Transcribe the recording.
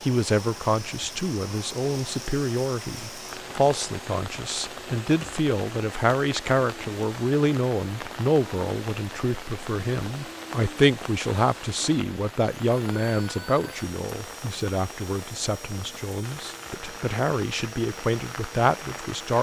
He was ever conscious, too, of his own superiority, falsely conscious, and did feel that if Harry's character were really known, no girl would in truth prefer him. "I think we shall have to see what that young man's about, you know," he said afterward to Septimus Jones. But Harry should be acquainted with that which was dark